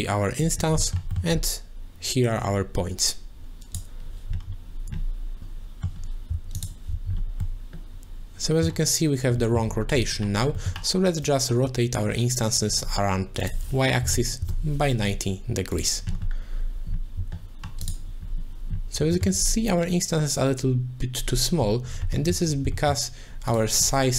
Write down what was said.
our instance, and here are our points. So as you can see, we have the wrong rotation now, so let's just rotate our instances around the y-axis by 90 degrees. So as you can see, our instance is a little bit too small, and this is because our size